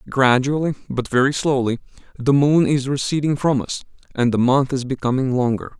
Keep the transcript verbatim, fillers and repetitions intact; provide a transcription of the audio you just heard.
Gradually, but very slowly, the moon is receding from us, and the month is becoming longer.